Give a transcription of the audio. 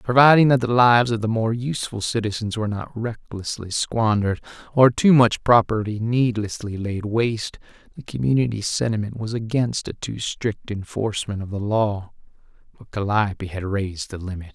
providing that the lives of the more useful citizens were not recklessly squandered or too much property needlessly laid waste. The community's sentiment was against a too strict enforcement of the law, but Calliope had raised the limit.